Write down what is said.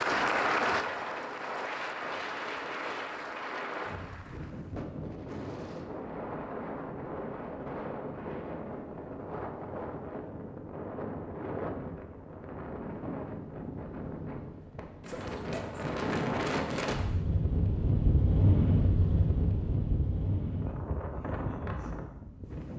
(no speech)